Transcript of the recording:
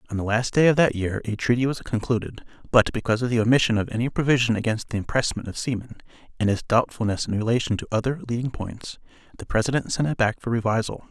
On the last day of that year, a treaty was concluded, but because of the omission of any provision against the impressment of seamen, and its doubtfulness in relation to other leading points, the President sent it back for revisal.